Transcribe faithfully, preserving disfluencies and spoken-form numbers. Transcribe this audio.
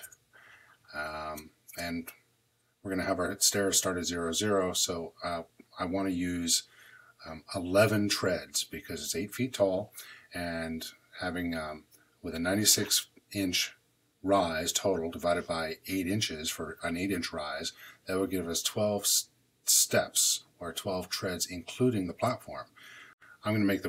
Um, and we're going to have our stairs start at zero, zero, so uh, I want to use um, eleven treads because it's eight feet tall, and having um, with a ninety-six inch rise total divided by eight inches for an eight inch rise, that would give us twelve steps or twelve treads including the platform. I'm going to make the